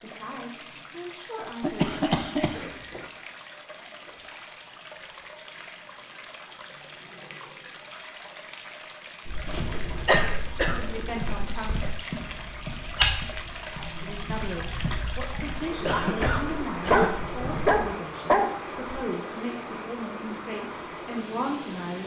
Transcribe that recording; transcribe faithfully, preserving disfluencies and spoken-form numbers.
Besides, I'm sure I'm going to. We bent on target. These studies, what position is undermined or civilization proposed to make the woman in fate and wanton